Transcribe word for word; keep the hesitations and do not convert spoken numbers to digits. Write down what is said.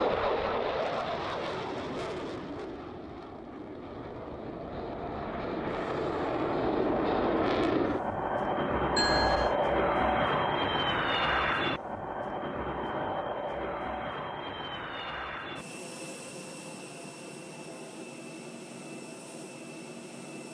(no speech)